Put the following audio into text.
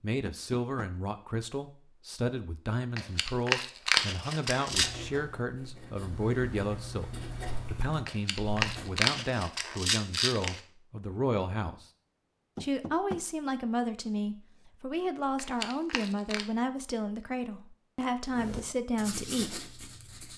made of silver and rock crystal, studded with diamonds and pearls, and hung about with sheer curtains of embroidered yellow silk. The palanquin belonged without doubt to a young girl of the royal house. She always seemed like a mother to me, for we had lost our own dear mother when I was still in the cradle. I have time to sit down to eat.